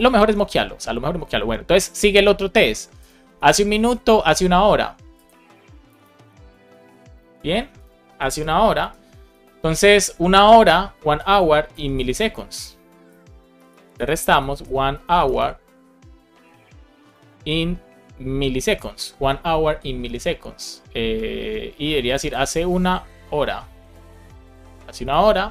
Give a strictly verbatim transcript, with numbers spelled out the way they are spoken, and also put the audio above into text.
lo mejor es moquearlo. O sea, lo mejor es moquearlo. Bueno, entonces sigue el otro test. Hace un minuto, hace una hora. Bien, hace una hora. Entonces, una hora, one hour y miliseconds. Le restamos one hour in milliseconds. One hour in milliseconds. Eh, y debería decir hace una hora. Hace una hora.